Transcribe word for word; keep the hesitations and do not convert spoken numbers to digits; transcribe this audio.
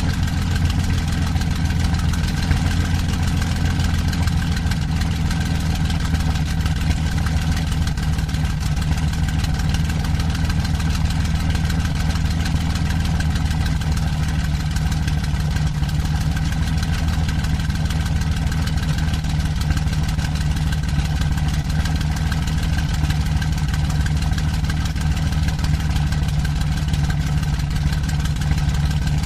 (no speech)